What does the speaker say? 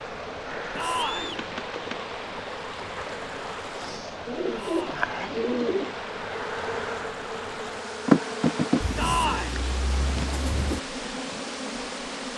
(no speech)